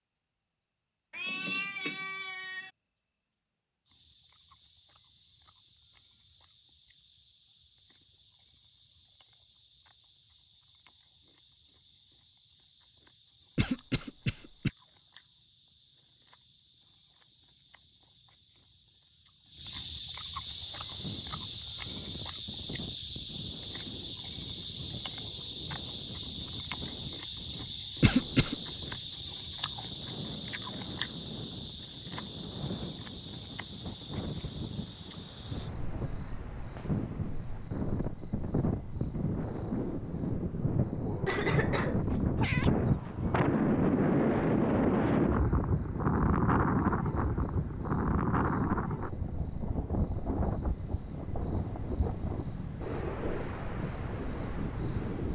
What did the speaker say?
(no speech)